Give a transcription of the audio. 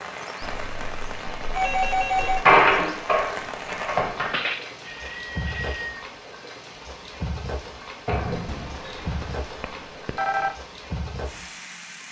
(no speech)